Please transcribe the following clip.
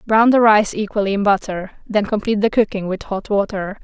Brown the rice equally in butter, then complete the cooking with hot water.